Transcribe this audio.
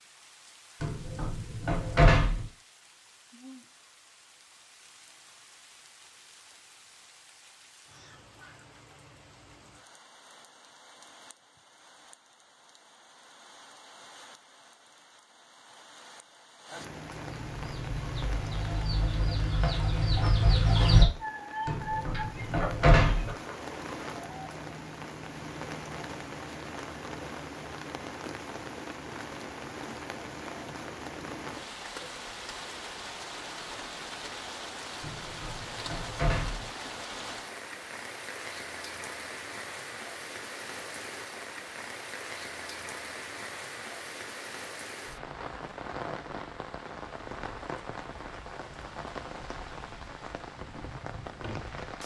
(no speech)